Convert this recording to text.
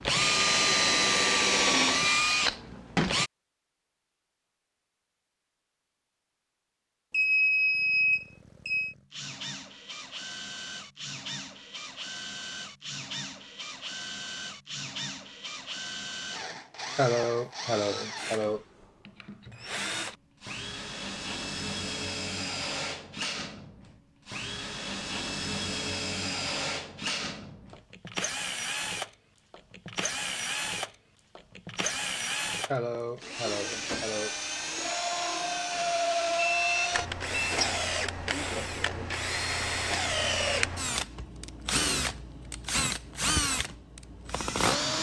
Hello.